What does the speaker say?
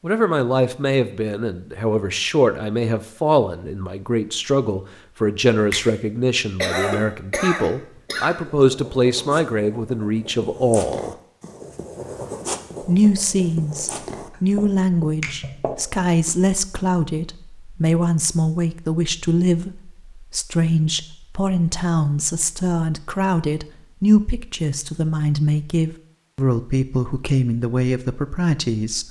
Whatever my life may have been, and however short I may have fallen in my great struggle for a generous recognition by the American people, I propose to place my grave within reach of all. New scenes, new language, skies less clouded, may once more wake the wish to live. Strange, foreign towns astir and crowded, new pictures to the mind may give. Several people who came in the way of the proprieties